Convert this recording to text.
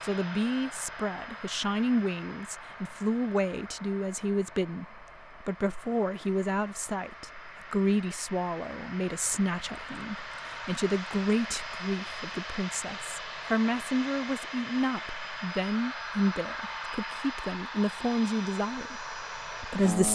So the bee spread his shining wings and flew away to do as he was bidden. But before he was out of sight, a greedy swallow made a snatch at him, and to the great grief of the princess, her messenger was eaten up. Then and there could keep them in the forms you desire. But as the